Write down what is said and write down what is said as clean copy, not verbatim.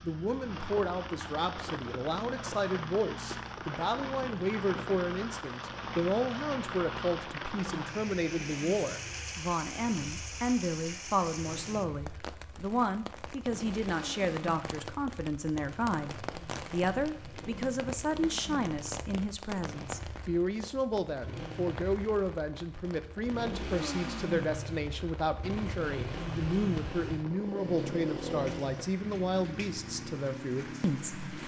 The woman poured out this rhapsody in a loud, excited voice. The battle line wavered for an instant, then all hands were called to peace and terminated the war. Von Emmon and Billy followed more slowly. The one, because he did not share the doctor's confidence in their guide. The other, because of a sudden shyness in his presence. Be reasonable then, forego your revenge and permit free men to proceed to their destination without injury. The moon with her innumerable train of stars lights even the wild beasts to their food.